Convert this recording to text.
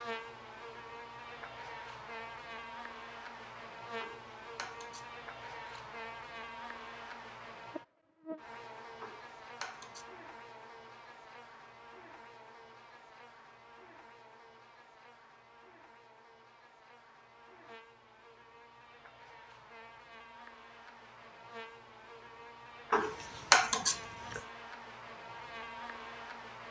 (no speech)